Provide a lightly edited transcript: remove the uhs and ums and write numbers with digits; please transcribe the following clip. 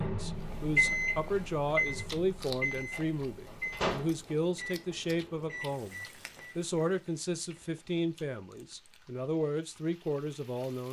dolphins, whose upper jaw is fully formed and free-moving, and whose gills take the shape of a comb. This order consists of 15 families, in other words, 3/4 of all known